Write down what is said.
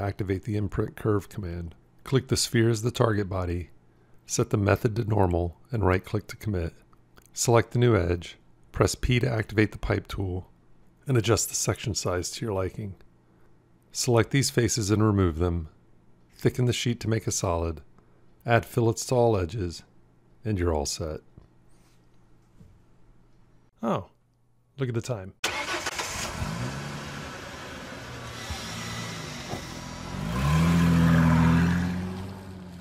Activate the imprint curve command. Click the sphere as the target body, set the method to normal, and right-click to commit. Select the new edge, press P to activate the pipe tool, and adjust the section size to your liking. Select these faces and remove them. Thicken the sheet to make a solid. Add fillets to all edges, and you're all set. Oh, look at the time.